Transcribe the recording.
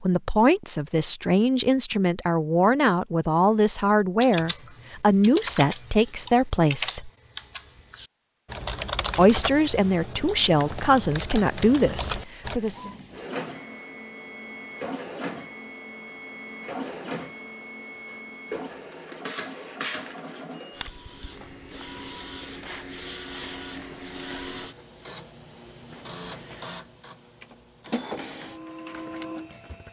When the points of this strange instrument are worn out with all this hard wear, a new set takes their place. Oysters and their two-shelled cousins cannot do this.